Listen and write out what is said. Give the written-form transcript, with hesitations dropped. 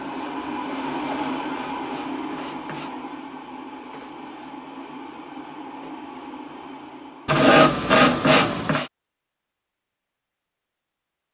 (no speech)